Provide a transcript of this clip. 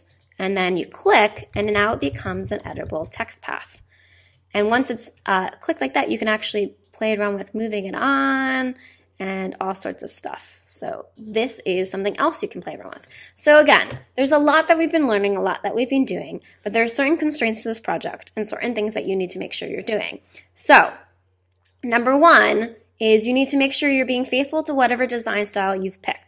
and then you click, and now it becomes an editable text path. And once it's clicked like that, you can actually play around with moving it on and all sorts of stuff. So this is something else you can play around with. So again, there's a lot that we've been learning, a lot that we've been doing, but there are certain constraints to this project and certain things that you need to make sure you're doing. So number one is you need to make sure you're being faithful to whatever design style you've picked.